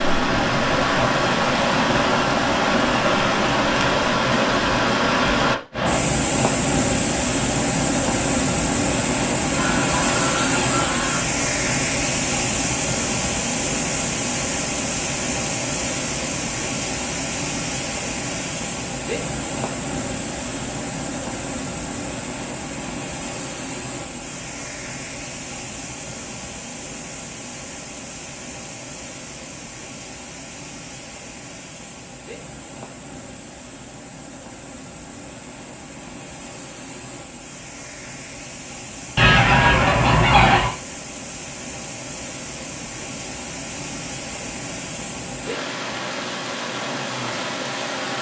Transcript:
(no speech)